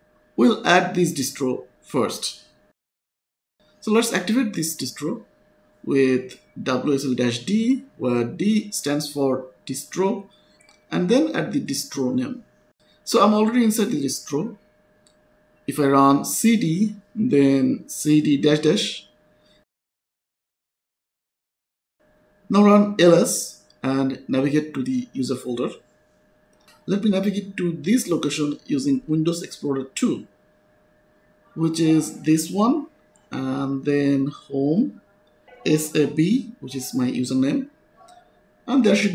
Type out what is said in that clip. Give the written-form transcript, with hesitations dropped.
We'll add this distro first. So let's activate this distro with WSL-D, where D stands for distro, and then add the distro name. So I'm already inside the distro. If I run cd, then cd --, now run ls and navigate to the user folder. Let me navigate to this location using Windows Explorer 2, which is this one, and then home, SAB, which is my username, and there should